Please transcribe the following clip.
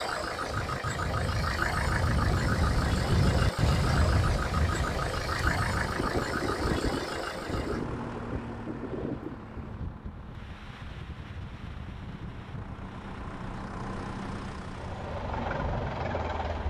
(no speech)